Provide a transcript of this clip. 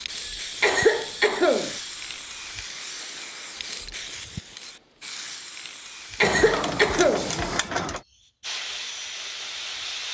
(no speech)